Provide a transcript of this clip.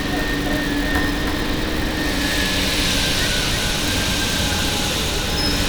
(no speech)